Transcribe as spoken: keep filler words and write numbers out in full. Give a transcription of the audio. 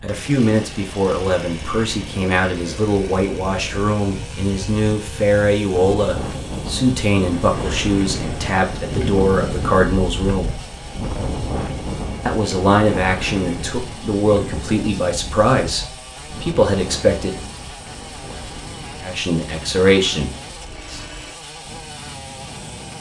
At a few minutes before eleven, Percy came out of his little whitewashed room in his new ferraiuola, soutane and buckle shoes, and tapped at the door of the Cardinal's room. That was a line of action that took the world completely by surprise. People had expected passion exoration,